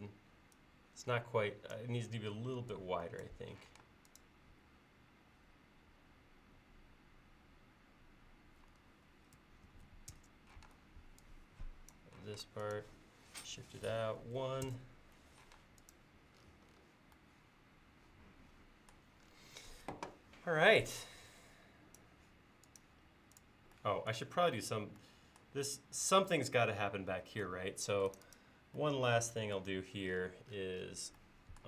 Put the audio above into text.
It's not quite, it needs to be a little bit wider, I think. This part, shift it out 1. All right. Oh, I should probably do something's got to happen back here, right? So one last thing I'll do here is